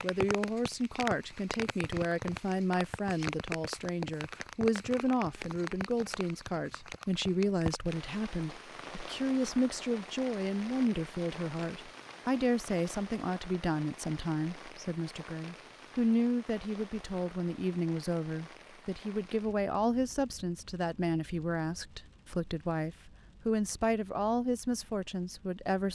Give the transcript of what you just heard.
whether your horse and cart can take me to where I can find my friend, the tall stranger, who was driven off in Reuben Goldstein's cart." When she realized what had happened, a curious mixture of joy and wonder filled her heart. "I dare say something ought to be done at some time," said Mr. Gray, who knew that he would be told when the evening was over that he would give away all his substance to that man if he were asked. Afflicted wife, who in spite of all his misfortunes would ever